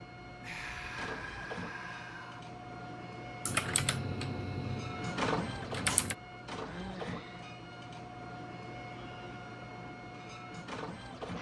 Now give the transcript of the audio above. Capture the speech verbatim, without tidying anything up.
(no speech)